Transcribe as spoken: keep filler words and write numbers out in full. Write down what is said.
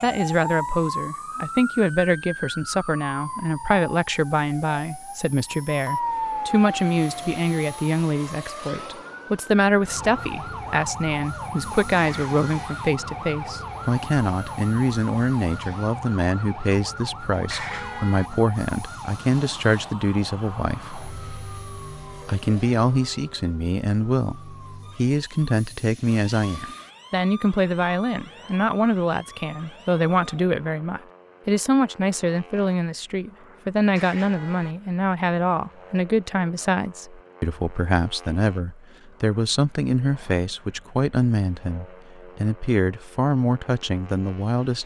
That is rather a poser. I think you had better give her some supper now, and a private lecture by and by, said Mister Bear, too much amused to be angry at the young lady's exploit. What's the matter with Stuffy? Asked Nan, whose quick eyes were roving from face to face. I cannot, in reason or in nature, love the man who pays this price from my poor hand. I can discharge the duties of a wife. I can be all he seeks in me, and will. He is content to take me as I am. Then you can play the violin, and not one of the lads can, though they want to do it very much. It is so much nicer than fiddling in the street, for then I got none of the money, and now I have it all, and a good time besides. Beautiful perhaps than ever, there was something in her face which quite unmanned him, and appeared far more touching than the wildest